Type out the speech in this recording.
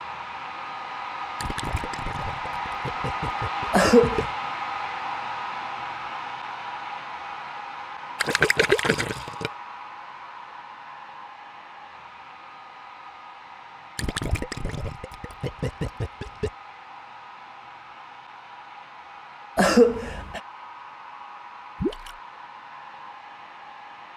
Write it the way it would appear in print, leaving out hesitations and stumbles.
(no speech)